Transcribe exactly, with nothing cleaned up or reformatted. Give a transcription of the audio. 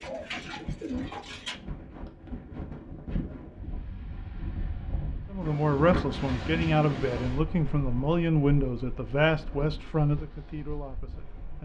Some of the more restless ones getting out of bed and looking from the mullioned windows at the vast west front of the cathedral opposite.